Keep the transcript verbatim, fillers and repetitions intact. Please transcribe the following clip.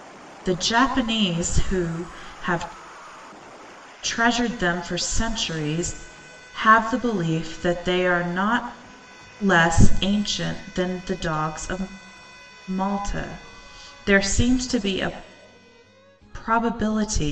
The Japanese, who have treasured them for centuries, have the belief that they are not less ancient than the dogs of Malta. There seems to be a probability